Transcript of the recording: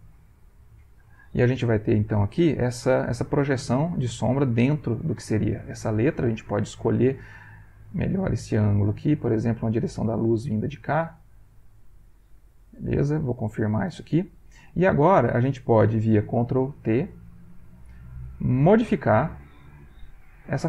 E a gente vai ter então aqui essa projeção de sombra dentro do que seria essa letra. A gente pode escolher melhor esse ângulo aqui, por exemplo, uma direção da luz vinda de cá. Beleza? Vou confirmar isso aqui. E agora a gente pode, via Ctrl+T, modificar essa